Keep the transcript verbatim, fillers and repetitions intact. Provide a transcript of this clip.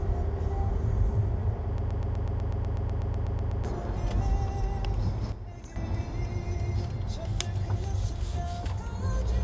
(no speech)